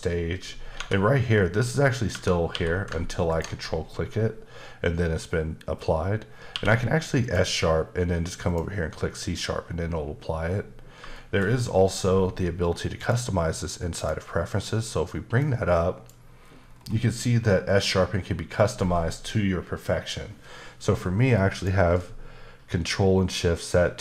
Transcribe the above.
stage. And right here, this is actually still here until I control click it, and then it's been applied. And I can actually S sharp and then just come over here and click C sharp, and then it'll apply it. There is also the ability to customize this inside of preferences. So if we bring that up, you can see that S sharpening can be customized to your perfection. So for me, I actually have Control and Shift set